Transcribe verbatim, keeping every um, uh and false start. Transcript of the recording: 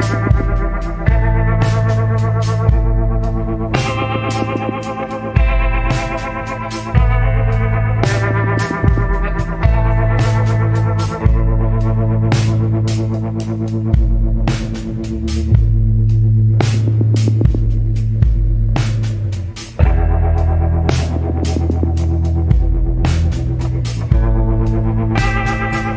(no speech)